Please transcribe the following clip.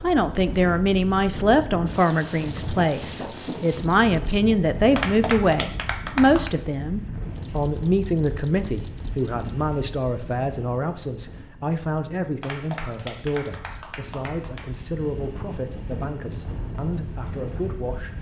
I don't think there are many mice left on Farmer Green's place. It's my opinion that they've moved away. Most of them. On meeting the committee, who had managed our affairs in our absence, I found everything in perfect order, besides a considerable profit at the banker's, and after a good wash